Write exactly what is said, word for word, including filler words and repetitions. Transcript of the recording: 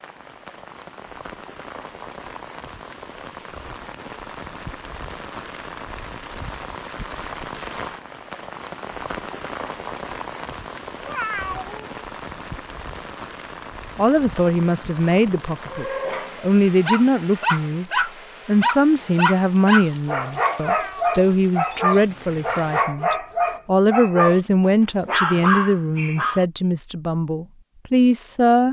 Oliver thought he must have made the pocketbooks, only they did not look new, and some seemed to have money in them. Though he was dreadfully frightened, Oliver rose and went up to the end of the room and said to Mister Bumble, "Please, sir,